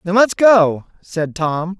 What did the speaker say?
"Then let's go," said Tom.